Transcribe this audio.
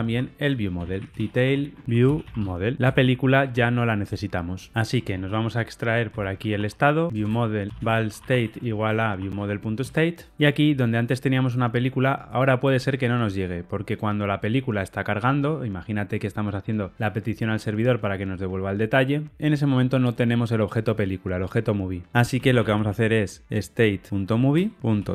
también el View Model, Detail View Model. La película ya no la necesitamos, así que nos vamos a extraer por aquí el estado, View Model val state igual a viewModel.state, y aquí donde antes teníamos una película, ahora puede ser que no nos llegue, porque cuando la película está cargando, imagínate que estamos haciendo la petición al servidor para que nos devuelva el detalle, en ese momento no tenemos el objeto película, el objeto movie, así que lo que vamos a hacer es state.movie.